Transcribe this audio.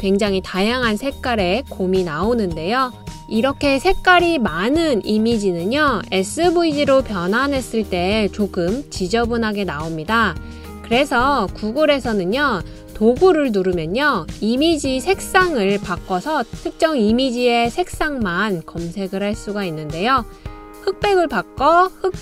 굉장히 다양한 색깔의 곰이 나오는데요. 이렇게 색깔이 많은 이미지는요, SVG로 변환했을 때 조금 지저분하게 나옵니다. 그래서 구글에서는요, 도구를 누르면요, 이미지 색상을 바꿔서 특정 이미지의 색상만 검색을 할 수가 있는데요. 흑백을 바꿔